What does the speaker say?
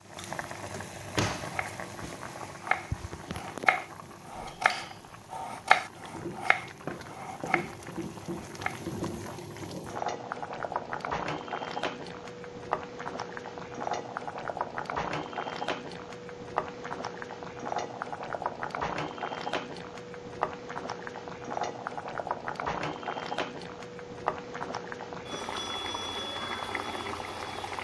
(no speech)